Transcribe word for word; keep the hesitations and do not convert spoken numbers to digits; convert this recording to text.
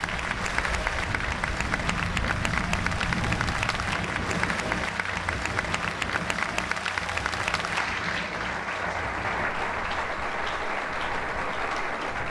(no speech)